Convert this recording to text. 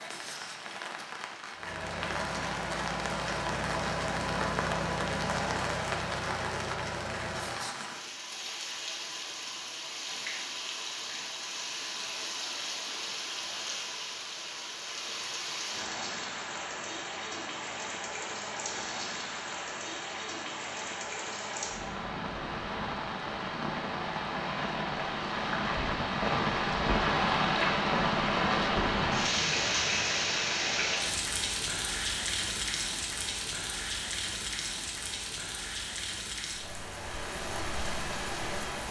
(no speech)